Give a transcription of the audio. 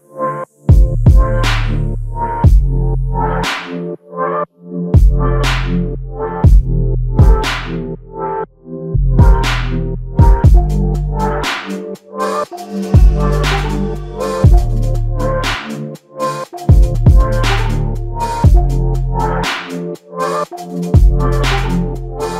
(no speech)